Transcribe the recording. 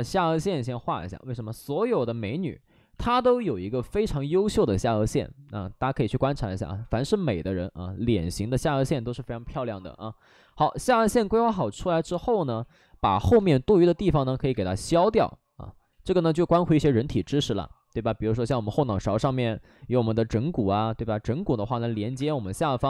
下颚线先画一下，为什么所有的美女她都有一个非常优秀的下颚线啊？大家可以去观察一下啊，凡是美的人啊，脸型的下颚线都是非常漂亮的啊。好，下颚线规划好出来之后呢，把后面多余的地方呢可以给它消掉啊。这个呢就关乎一些人体知识了。 对吧？比如说像我们后脑勺上面有我们的枕骨啊，对吧？枕骨的话呢，连接我们下方